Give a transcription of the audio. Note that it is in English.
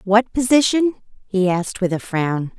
"What position?" he asked with a frown.